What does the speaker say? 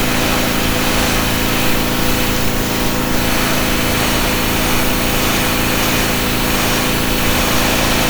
(no speech)